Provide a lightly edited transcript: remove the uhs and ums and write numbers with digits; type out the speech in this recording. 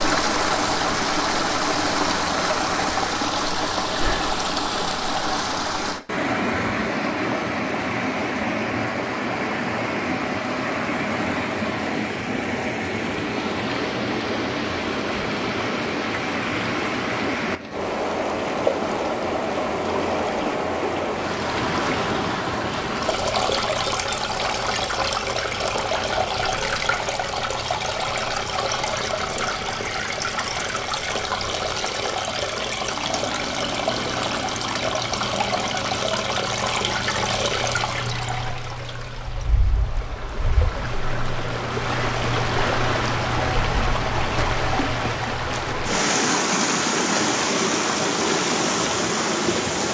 (no speech)